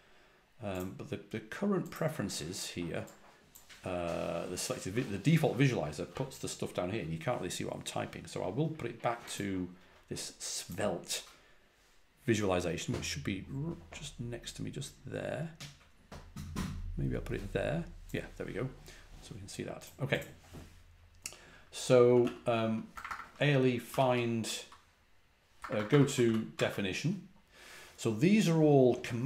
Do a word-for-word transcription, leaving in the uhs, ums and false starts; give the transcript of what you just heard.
Um, but the, the current preferences here, uh, the selected the default visualizer puts the stuff down here, and you can't really see what I'm typing. So I will put it back to this Svelte visualization, which should be just next to me, just there. Maybe I'll put it there. Yeah, there we go. So we can see that. Okay. So um, A L E find, uh, go to definition. So these are all